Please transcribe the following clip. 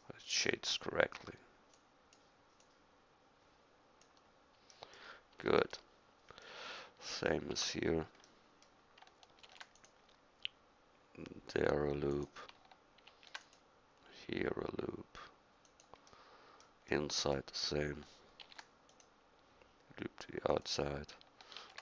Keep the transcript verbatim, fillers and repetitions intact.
it shades correctly. Good. Same as here. There a loop. Here a loop. Inside the same. Loop to the outside.